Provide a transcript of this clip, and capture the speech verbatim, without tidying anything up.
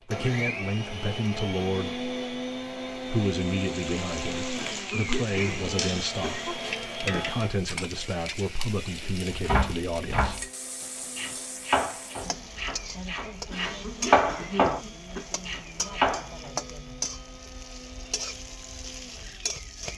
The king at length beckoned to Lord, who was immediately behind him. The play was again stopped, and the contents of the dispatch were publicly communicated to the audience.